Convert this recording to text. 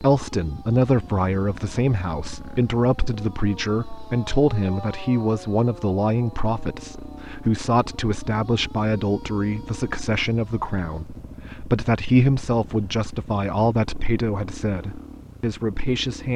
Elston, another friar of the same house, interrupted the preacher and told him that he was one of the lying prophets, who sought to establish by adultery the succession of the crown, but that he himself would justify all that Peto had said. His rapacious